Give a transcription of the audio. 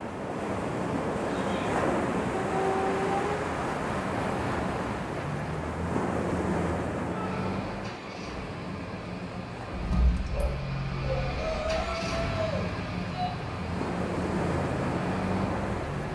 (no speech)